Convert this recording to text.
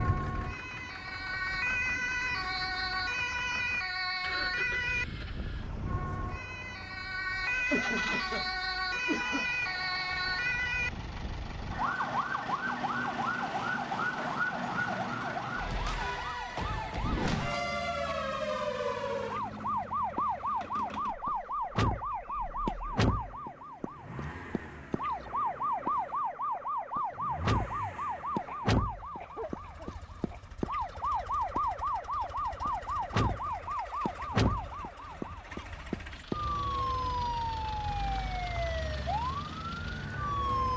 (no speech)